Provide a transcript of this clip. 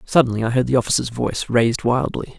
Suddenly I heard the officer's voice raised wildly.